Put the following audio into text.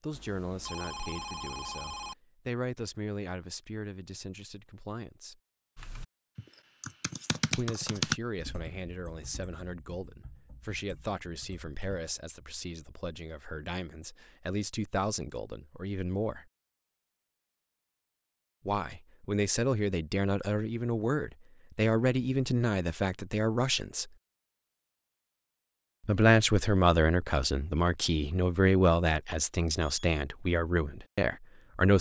Those journalists are not paid for doing so. They write those merely out of a spirit of disinterested compliance. Polina seemed furious when I handed her only 700 gulden, for she had thought to receive from Paris, as the proceeds of the pledging of her diamonds, at least 2,000 gulden, or even more. Why, when they settle here they dare not utter even a word. They are ready even to deny the fact that they are Russians. But Blanche, with her mother and her cousin, the Marquis, know very well that, as things now stand, we are ruined. There are no